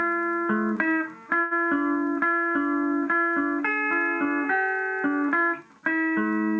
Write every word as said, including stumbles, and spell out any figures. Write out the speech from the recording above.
(no speech)